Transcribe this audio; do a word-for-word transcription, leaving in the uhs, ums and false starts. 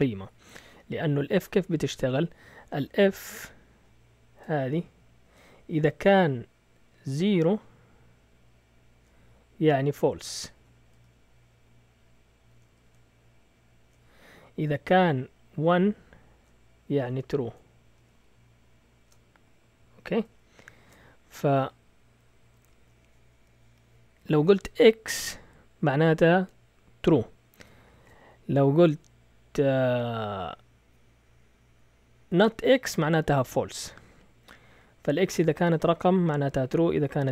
قيمة، لأنه الإف كيف بتشتغل؟ الإف هذه إذا كان زيرو يعني فولس، إذا كان واحد يعني ترو. أوكي، فلو قلت إكس معناتها ترو، لو قلت uh, not x معناتها false. فالإكس إذا كانت رقم معناتها true، إذا كانت